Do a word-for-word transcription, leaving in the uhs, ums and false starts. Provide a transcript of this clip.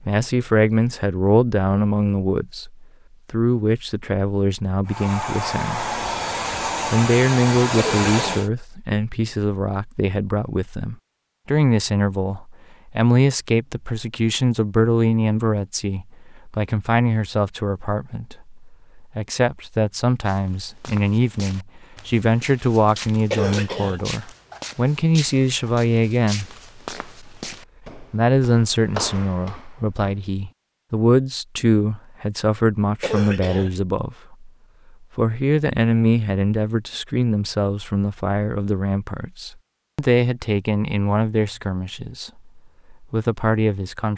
Massy fragments had rolled down among the woods, through which the travelers now began to ascend. Then they were mingled with the loose earth and pieces of rock they had brought with them. During this interval, Emily escaped the persecutions of Bertolini and Verezzi by confining herself to her apartment, except that sometimes, in an evening, she ventured to walk in the adjoining corridor. "When can you see the Chevalier again?" "That is uncertain, Signora," replied he. The woods, too, had suffered much from the batteries above, for here the enemy had endeavored to screen themselves from the fire of the ramparts they had taken in one of their skirmishes with a party of his country.